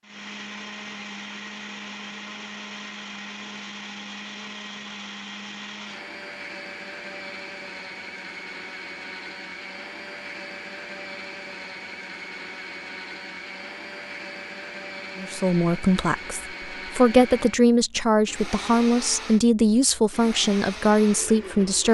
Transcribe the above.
So more complex. Forget that the dream is charged with the harmless, indeed the useful function of guarding sleep from disturbance.